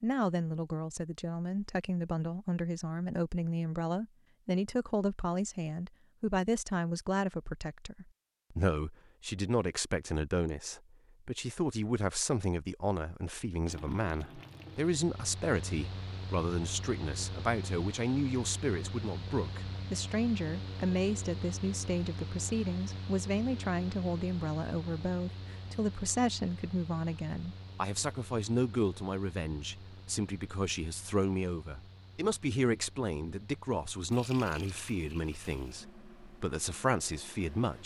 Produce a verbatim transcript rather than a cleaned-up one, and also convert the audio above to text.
"Now then, little girl," said the gentleman, tucking the bundle under his arm and opening the umbrella. Then he took hold of Polly's hand, who by this time was glad of a protector. No, she did not expect an Adonis, but she thought he would have something of the honour and feelings of a man. There is an asperity, rather than strictness, about her which I knew your spirits would not brook. The stranger, amazed at this new stage of the proceedings, was vainly trying to hold the umbrella over both, till the procession could move on again. I have sacrificed no girl to my revenge, simply because she has thrown me over. It must be here explained that Dick Ross was not a man who feared many things, but that Sir Francis feared much.